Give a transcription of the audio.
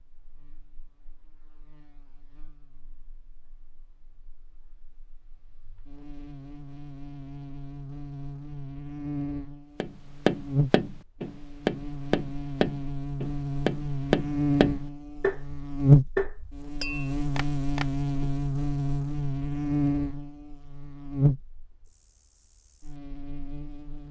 (no speech)